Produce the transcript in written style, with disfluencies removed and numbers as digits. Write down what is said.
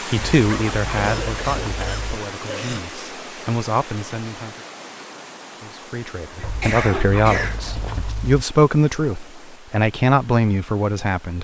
He too either had or thought he had poetical genius, and was often sending contributions to Free Trader and other periodicals. You have spoken the truth, and I cannot blame you for what has happened.